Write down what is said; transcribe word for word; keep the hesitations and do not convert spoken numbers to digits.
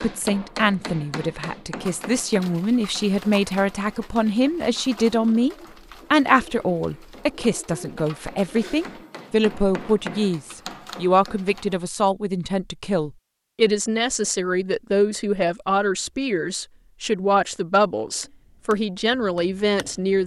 Could Saint Anthony would have had to kiss this young woman if she had made her attack upon him as she did on me? And after all, a kiss doesn't go for everything. Filippo Portuguese, you are convicted of assault with intent to kill. It is necessary that those who have otter spears should watch the bubbles, for he generally vents near